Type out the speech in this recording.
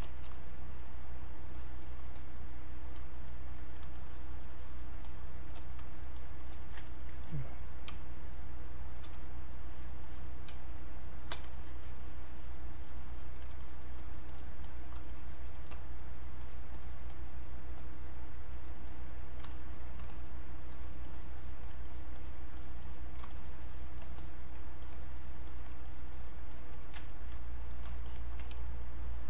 (no speech)